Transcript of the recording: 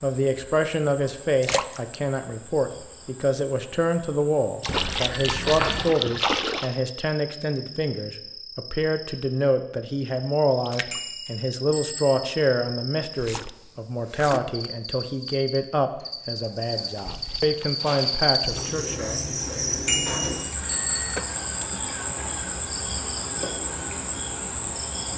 Of the expression of his face I cannot report, because it was turned to the wall, that his shrugged shoulders and his 10 extended fingers appeared to denote that he had moralized in his little straw chair on the mystery of mortality until he gave it up as a bad job. A confined patch of churchyard.